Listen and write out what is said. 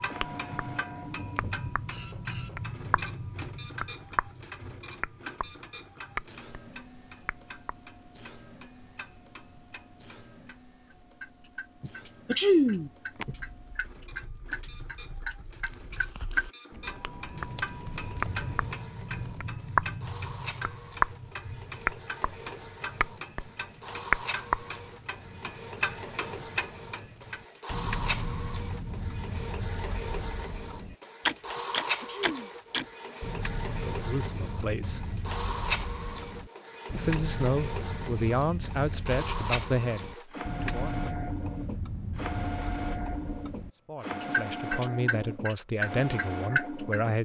Achoo! Place. In the snow, with the arms outstretched above the head. Spot flashed upon me that it was the identical one where I had